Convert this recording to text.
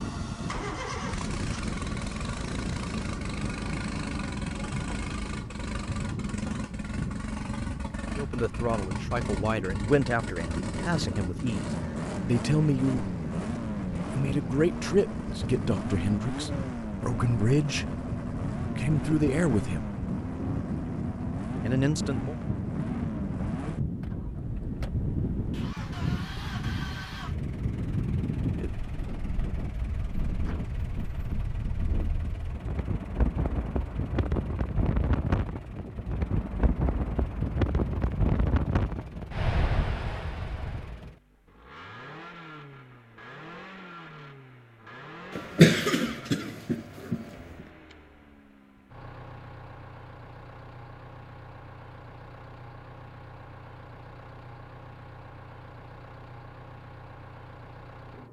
He opened the throttle a trifle wider and went after Andy, passing him with ease. They tell me you made a great trip, Skit Dr. Hendricks. Broken bridge. Came through the air with him. In an instant more.